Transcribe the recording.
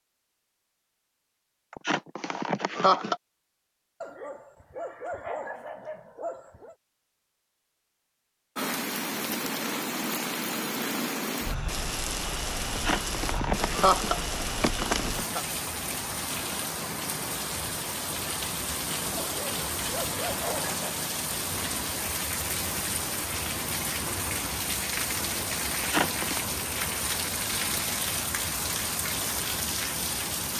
(no speech)